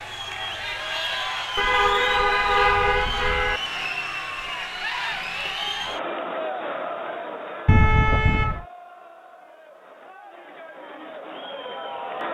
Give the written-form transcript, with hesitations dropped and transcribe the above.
(no speech)